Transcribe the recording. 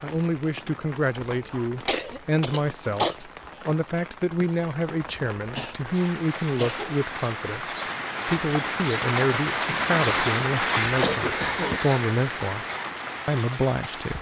I only wish to congratulate you and myself on the fact that we now have a chairman to whom we can look with confidence. People would see it, and there would be a crowd up here in less than no time. Storm the next one. I'm obliged to.